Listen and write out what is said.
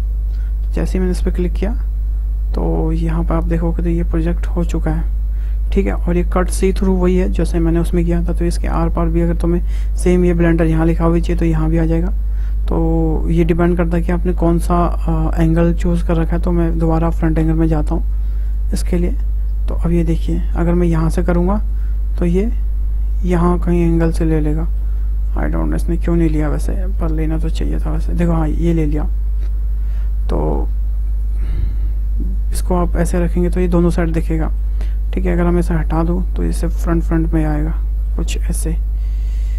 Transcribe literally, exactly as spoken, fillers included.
जैसे मैंने इस पर क्लिक किया तो यहाँ पर आप देखोगे तो ये प्रोजेक्ट हो चुका है, ठीक है। और ये कट सी थ्रू वही है जैसे मैंने उसमें किया था। तो इसके आर पार भी अगर तुम्हें सेम ये ब्लेंडर यहाँ लिखा हुआ चाहिए तो यहाँ भी आ जाएगा। तो ये डिपेंड करता है कि आपने कौन सा आ, एंगल चूज़ कर रखा है। तो मैं दोबारा फ्रंट एंगल में जाता हूँ इसके लिए। तो अब ये देखिए अगर मैं यहाँ से करूँगा तो ये यहाँ कहीं एंगल से ले लेगा। आई डोंट नो इसने क्यों नहीं लिया, वैसे पर लेना तो चाहिए था वैसे। देखो हाँ ये ले लिया। तो इसको आप ऐसे रखेंगे तो ये दोनों साइड दिखेगा, ठीक है। अगर हम इसे हटा दूँ तो इससे फ्रंट फ्रंट में आएगा कुछ ऐसे।